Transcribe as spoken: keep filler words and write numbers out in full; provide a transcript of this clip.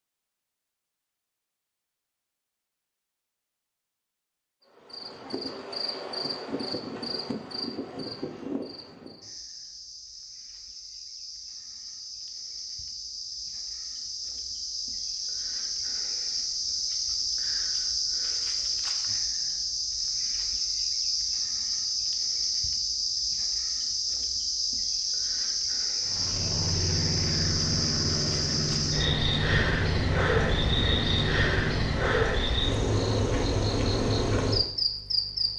(no speech)